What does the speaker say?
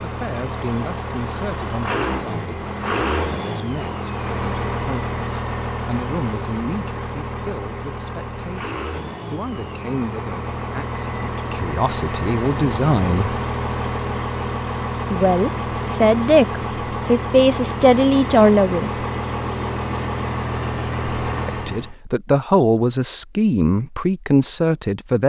The fares being thus inserted on both sides, was met to appointment, and the room was immediately filled with spectators, who either came thither by accident, curiosity, or design. "Well," said Dick, his face steadily turned away, that the whole was a scheme preconcerted for their